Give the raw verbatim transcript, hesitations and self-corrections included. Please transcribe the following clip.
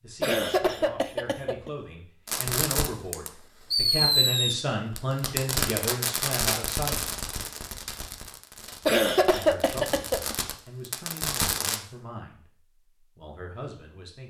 The sailors took off their heavy clothing and went overboard. The captain and his son plunged in together and swam out of sight. And was turning over in her mind, while her husband was thinking